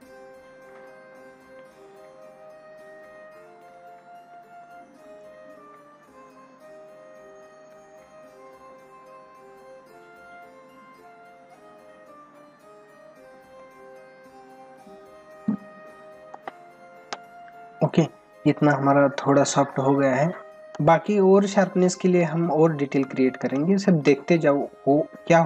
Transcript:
Okay, इतना हमारा थोड़ा सॉफ्ट हो गया है। बाकी और शार्पनेस के लिए हम और डिटेल क्रिएट करेंगे, सब देखते जाओ वो क्या